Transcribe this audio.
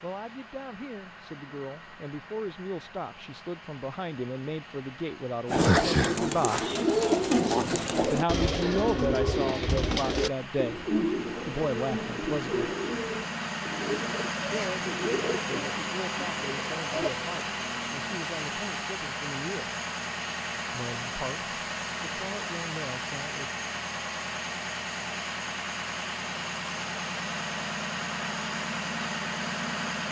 "Well, I'll get down here," said the girl, and before his mule stopped, she slid from behind him and made for the gate without a word. Goodbye. "But how did you know that I saw the red fox that day?" The boy laughed unpleasantly. "Well, the girl said that the girl thought they were going to a fight, and she was on the point of looking for the mule." "Northern part?" The quiet young male sat with